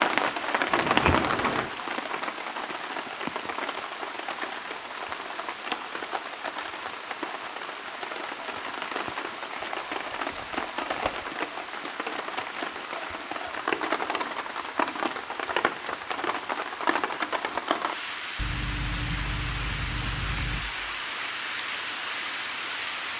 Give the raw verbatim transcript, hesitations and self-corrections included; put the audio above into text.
(no speech)